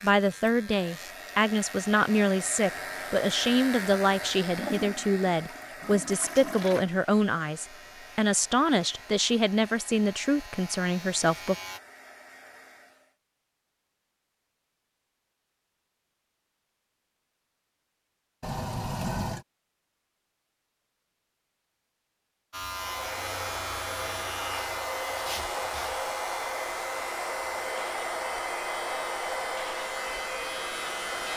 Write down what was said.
By the third day, Agnes was not merely sick, but ashamed of the life she had hitherto led, was despicable in her own eyes, and astonished that she had never seen the truth concerning herself before.